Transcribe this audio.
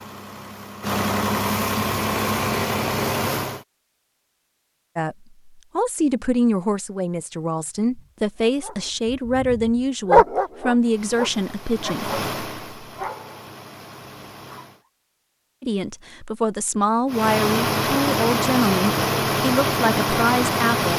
I'll see to putting your horse away, Mr. Ralston. The face a shade redder than usual from the exertion of pitching. Radiant before the small, wiry, cool old gentleman, he looked like a prized apple